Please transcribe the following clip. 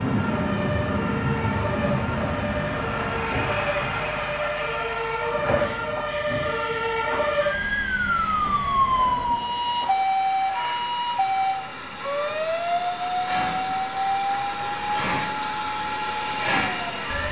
(no speech)